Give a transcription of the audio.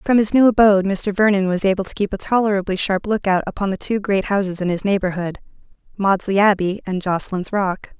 From his new abode, Mr. Vernon was able to keep a tolerably sharp lookout upon the two great houses in his neighborhood, Maudsley Abbey and Jocelyn's Rock.